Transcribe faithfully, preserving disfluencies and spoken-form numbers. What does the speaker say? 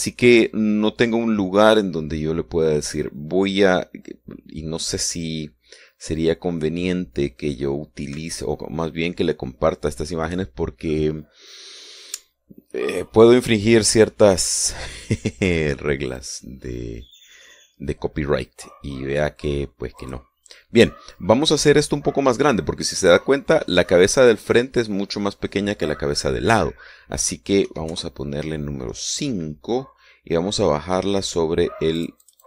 Así que no tengo un lugar en donde yo le pueda decir, voy a, y no sé si sería conveniente que yo utilice, o más bien que le comparta estas imágenes, porque eh, puedo infringir ciertas reglas de, de copyright, y vea que, pues que no. Bien, vamos a hacer esto un poco más grande, porque si se da cuenta, la cabeza del frente es mucho más pequeña que la cabeza del lado. Así que vamos a ponerle el número cinco y vamos a bajarla sobre el